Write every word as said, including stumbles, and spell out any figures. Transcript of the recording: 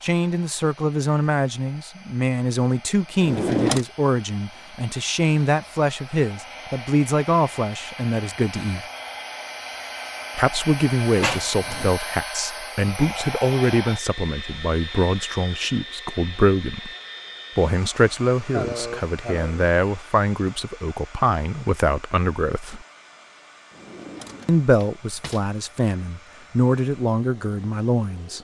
Chained in the circle of his own imaginings, man is only too keen to forget his origin and to shame that flesh of his that bleeds like all flesh and that is good to eat. Caps were giving way to soft felt hats, and boots had already been supplemented by broad strong shoes called brogan. For him stretched low hills covered here and there with fine groups of oak or pine without undergrowth. His belt was flat as famine, nor did it longer gird my loins.